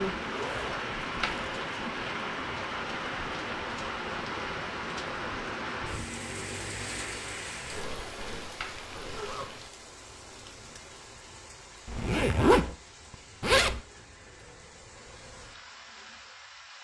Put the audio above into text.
(no speech)